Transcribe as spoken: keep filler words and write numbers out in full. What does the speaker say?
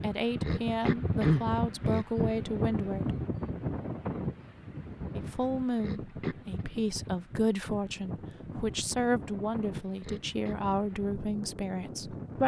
At eight p m, the clouds broke away to windward. A full moon, a piece of good fortune, which served wonderfully to cheer our drooping spirits.